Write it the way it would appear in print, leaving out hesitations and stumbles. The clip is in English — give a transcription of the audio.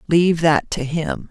Leave that to Him.